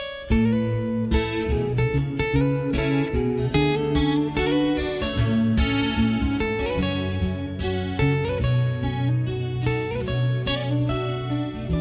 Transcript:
(no speech)